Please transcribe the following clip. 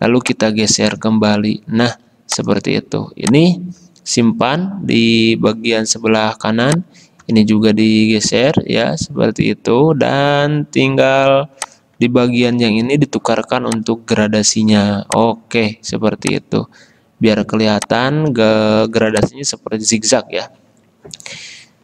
lalu kita geser kembali. Nah, seperti itu. Ini simpan di bagian sebelah kanan, ini juga digeser ya, seperti itu, dan tinggal di bagian yang ini ditukarkan untuk gradasinya. Oke, seperti itu. Biar kelihatan gradasinya seperti zigzag ya.